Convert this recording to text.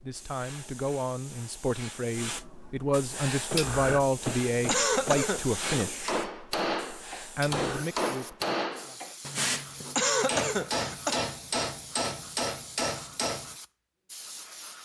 This time, to go on in sporting phrase, it was understood by all to be a fight to a finish. And the mixed group...